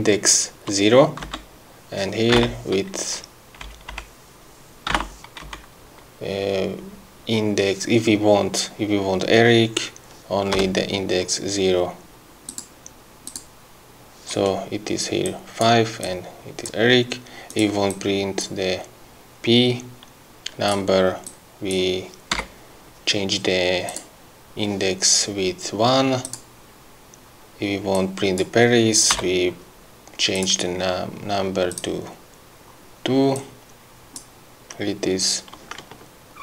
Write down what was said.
index 0, and here with index, if we want Eric, only the index 0. So it is here 5 and it is Eric. If we want print the P number, we change the index with 1. If we want print the Paris, we change the number to 2. It is